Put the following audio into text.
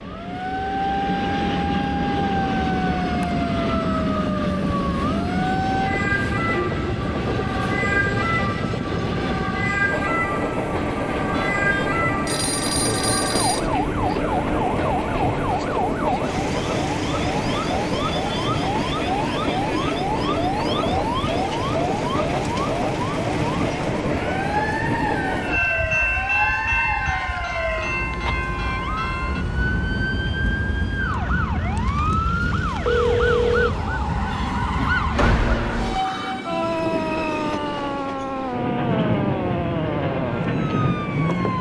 (no speech)